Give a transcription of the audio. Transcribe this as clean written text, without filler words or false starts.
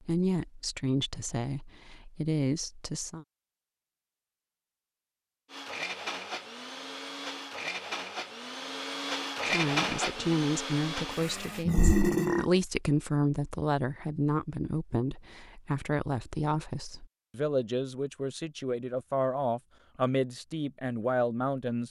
And yet, strange to say, it is to some. As the Germans entered the cloister gates. At least it confirmed that the letter had not been opened after it left the office. Villages which were situated afar off, amid steep and wild mountains,